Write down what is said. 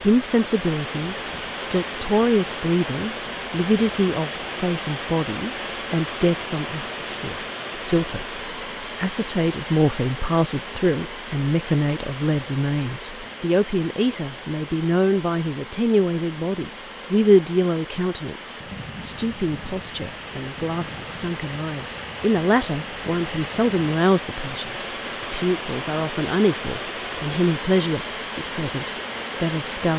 insensibility, stertorous breathing, lividity of face and body, and death from asphyxia. Filter. Acetate of morphine passes through and methonate of lead remains. The opium eater may be known by his attenuated body, withered yellow countenance, stooping posture, and glassy sunken eyes. In the latter, one can seldom rouse the patient. Pupils are often unequal, and hemiplegia is present, that of skull